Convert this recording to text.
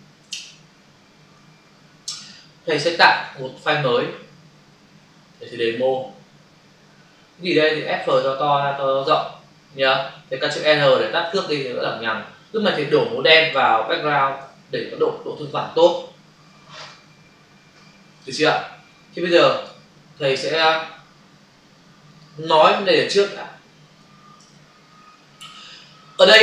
Thầy sẽ tạo một file mới để thầy demo. Cái gì đây thì F cho to ra cho rộng nhớ. Thầy các chữ R để tắt thước đi thì nó lằng nhằng. Lúc này thầy đổ màu đen vào background để có độ tương phản tốt. Được chưa? Thì bây giờ thầy sẽ nói vấn đề ở trước đã. Ở đây